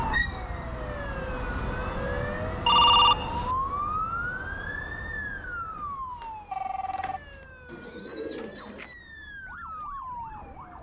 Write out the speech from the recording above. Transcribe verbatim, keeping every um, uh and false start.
(no speech)